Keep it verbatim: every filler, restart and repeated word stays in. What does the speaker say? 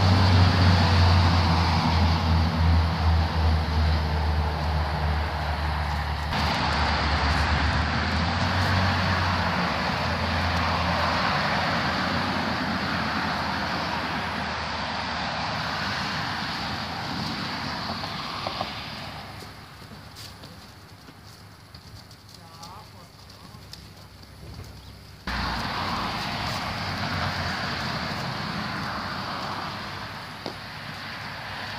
(no speech)